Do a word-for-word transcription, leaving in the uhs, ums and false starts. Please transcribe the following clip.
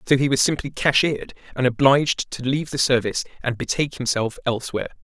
so he was simply cashiered and obliged to leave the service and betake himself elsewhere.